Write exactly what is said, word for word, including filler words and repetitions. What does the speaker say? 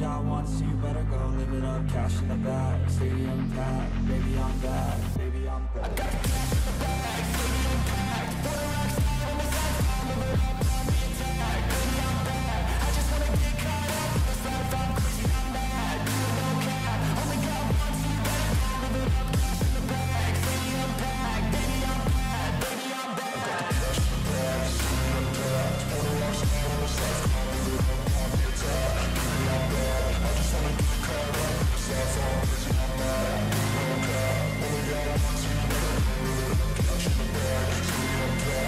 I want, so you better go live it up. Cash in the bag, stadium packed. Baby, I'm back, baby, I'm back. I got cash in the bag, stadium packed. Put a rock star on the side, I'm living up, I'm being tagged. Baby, I'm back. I just wanna get caught up in this life, I'm crazy, I'm mad. Doing no cap, only got one, so you better go live it up. Cash in the bag, stadium packed. Baby, I'm back, baby, I'm back. I got cash in the bag, stadium packed. Put a rock star on the side, I'm living up, I'm being tagged. Baby, I'm back. I just wanna get caught up in this life, I'm crazy, I'm mad. Doing no cap, only got one, so you better go live it up. Cash in the bag, stadium packed.